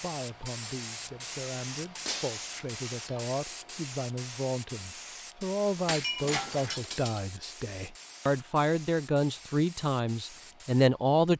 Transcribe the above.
spy upon thee, said Sir Andred, false traitor that thou art, with thine vaunting. For all thy boast thou shalt die this day. They fired their guns 3 times, and then all the